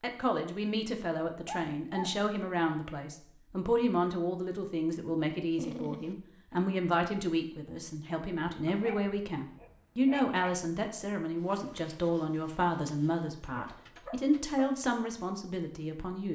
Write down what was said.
At college we meet a fellow at the train and show him around the place, and put him on to all the little things that will make it easy for him, and we invite him to eat with us, and help him out in every way we can. You know, Alison, that ceremony wasn't just all on your father's and mother's part. It entailed some responsibility upon you.